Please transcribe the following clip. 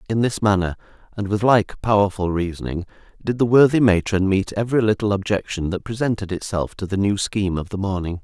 In this manner, and with like powerful reasoning, did the worthy matron meet every little objection that presented itself to the new scheme of the morning.